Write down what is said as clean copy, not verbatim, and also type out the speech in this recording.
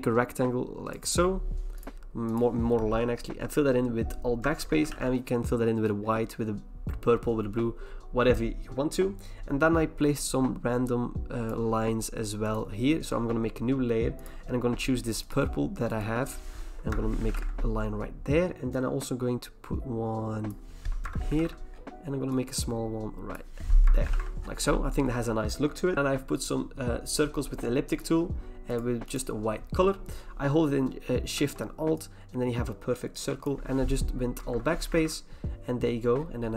a rectangle like so, more line actually, and fill that in with alt backspace, and we can fill that in with a white, with a purple, with a blue, whatever you want to. And then I placed some random lines as well here. So I'm going to make a new layer, and I'm going to choose this purple that I have, and I'm going to make a line right there, and then I'm also going to put one here, and I'm going to make a small one right there, like so. I think that has a nice look to it. And I've put some circles with the elliptic tool with just a white color. I hold it in Shift and Alt, and then you have a perfect circle, and I just went Alt backspace, and there you go. And then